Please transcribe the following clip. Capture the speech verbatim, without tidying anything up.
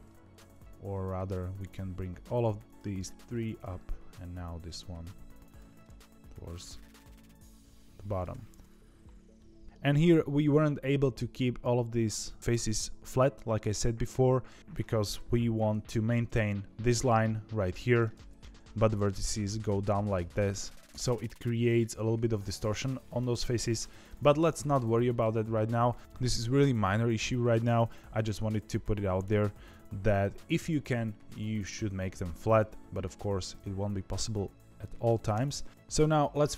or rather we can bring all of these three up and now this one towards the bottom. And here we weren't able to keep all of these faces flat, like I said before, because we want to maintain this line right here, but the vertices go down like this. So it creates a little bit of distortion on those faces, but let's not worry about that right now. This is really minor issue right now. I just wanted to put it out there that if you can, you should make them flat, but of course it won't be possible at all times. So now let's